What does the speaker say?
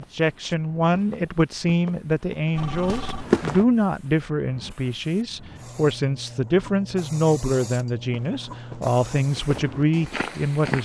Objection 1. It would seem that the angels do not differ in species, for since the difference is nobler than the genus, all things which agree in what is